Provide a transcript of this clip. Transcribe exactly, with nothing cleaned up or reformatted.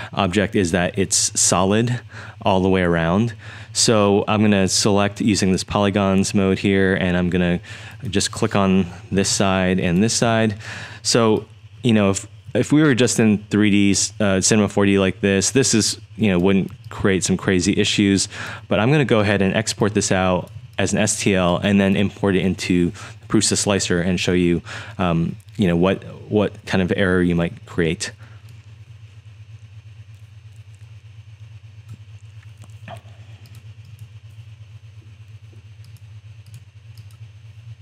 object is that it's solid all the way around. So I'm going to select using this polygons mode here, and I'm going to just click on this side and this side. So, you know, if, if we were just in three D uh, Cinema four D like this, this is, you know, wouldn't create some crazy issues, but I'm going to go ahead and export this out as an S T L and then import it into the Prusa slicer and show you, um, you know, what, what kind of error you might create.